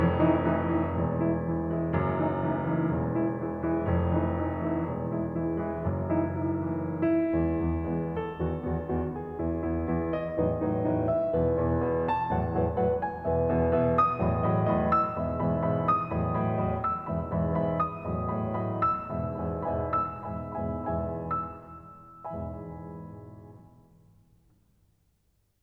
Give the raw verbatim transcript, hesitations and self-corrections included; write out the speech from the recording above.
(no speech)